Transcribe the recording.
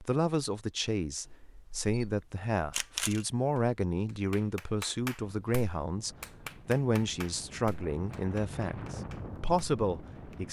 The lovers of the chase say that the hare feels more agony during the pursuit of the greyhounds than when she is struggling in their fangs. Possible